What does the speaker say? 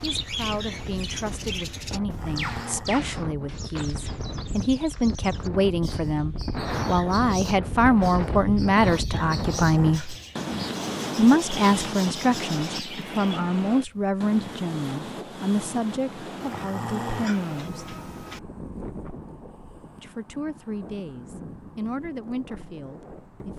He's proud of being trusted with anything, especially with keys, and he has been kept waiting for them, while I had far more important matters to occupy me. We must ask for instructions from our most reverend general on the subject of Arthur Penrose for 2 or 3 days, in order that Winterfield, if